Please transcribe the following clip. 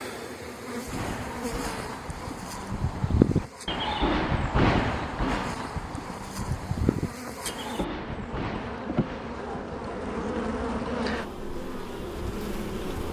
(no speech)